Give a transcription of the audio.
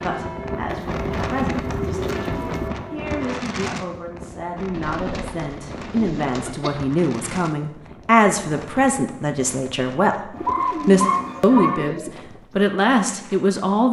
But as for the present conversation, here Mr. Overton said and nodded assent in advance to what he knew was coming. As for the present legislature, well, Miss only Bibbs, but at last it was all